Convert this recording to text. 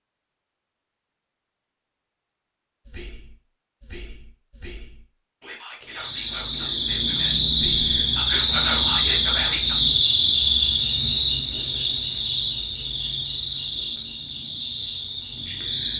(no speech)